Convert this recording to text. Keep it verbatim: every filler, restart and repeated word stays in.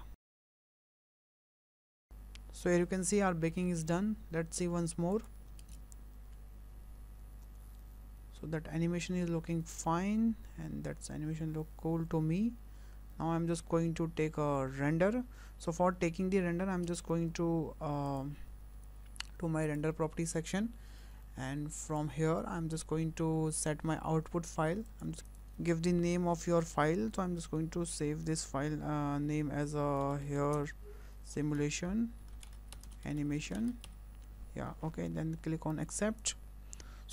So here you can see our baking is done. Let's see once more. So that animation is looking fine, and that's animation look cool to me. Now I'm just going to take a render. So for taking the render, I'm just going to uh, to my render property section, and from here I'm just going to set my output file. I'm just give the name of your file. So I'm just going to save this file uh, name as a here simulation animation. Yeah, okay, then click on accept.